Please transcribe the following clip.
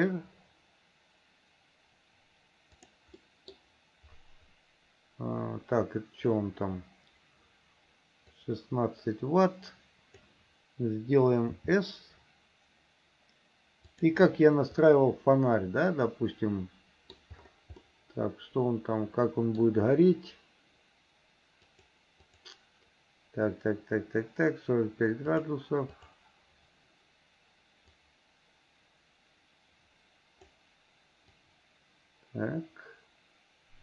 Так, это что он там? 16 ватт. Сделаем S. И как я настраивал фонарь, да, допустим. Так, что он там, как он будет гореть. Так, 45 градусов. Так.